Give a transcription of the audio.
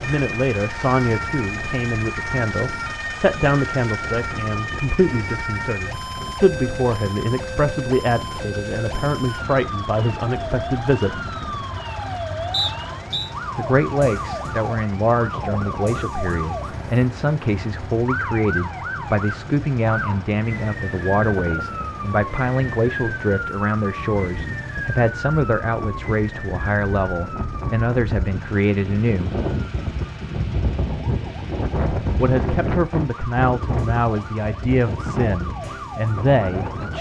A minute later, Sonia, too, came in with the candle, set down the candlestick, and, completely disconcerted, stood before him, inexpressibly agitated and apparently frightened by his unexpected visit. The Great Lakes that were enlarged during the glacial period, and in some cases wholly created by the scooping out and damming up of the waterways and by piling glacial drift around their shores, have had some of their outlets raised to a higher level, and others have been created anew. What has kept her from the canal till now is the idea of sin, and they,